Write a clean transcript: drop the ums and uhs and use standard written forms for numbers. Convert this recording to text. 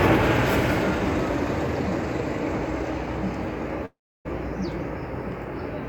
(no speech)